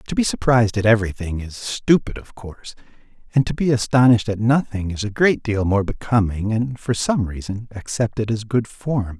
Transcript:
To be surprised at everything is stupid, of course, and to be astonished at nothing is a great deal more becoming and, for some reason, accepted as good form.